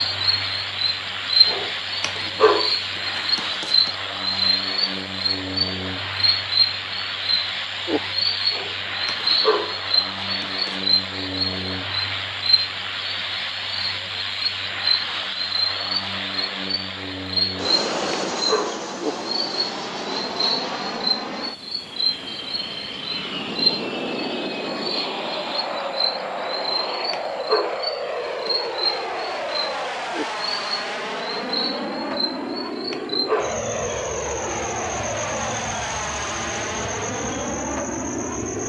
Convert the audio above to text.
(no speech)